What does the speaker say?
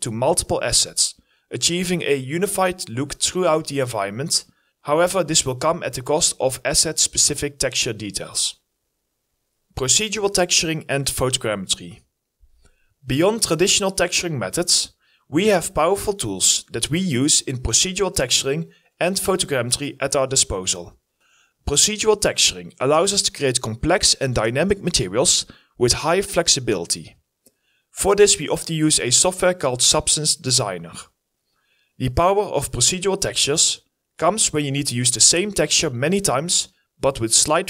to multiple assets, achieving a unified look throughout the environment. However, this will come at the cost of asset-specific texture details. Procedural texturing and photogrammetry. Beyond traditional texturing methods, we have powerful tools that we use in procedural texturing and photogrammetry at our disposal. Procedural texturing allows us to create complex and dynamic materials with high flexibility. For this, we often use a software called Substance Designer. The power of procedural textures comes when you need to use the same texture many times, but with slight